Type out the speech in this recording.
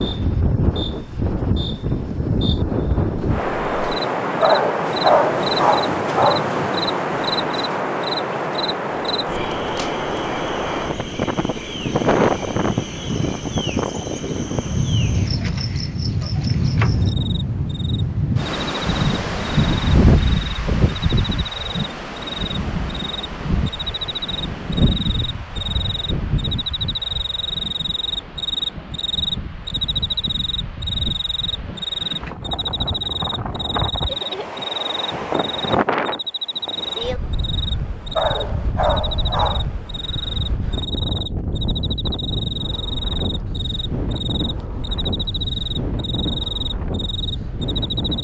(no speech)